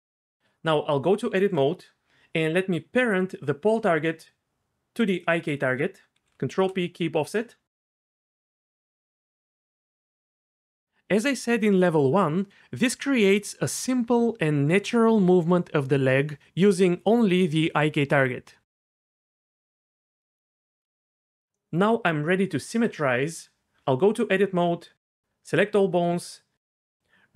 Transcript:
Now I'll go to edit mode and let me parent the pole target to the IK target. Control P, keep offset. As I said in level 1, this creates a simple and natural movement of the leg using only the IK target. Now I'm ready to symmetrize. I'll go to edit mode, select all bones,